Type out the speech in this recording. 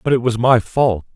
But it was my fault.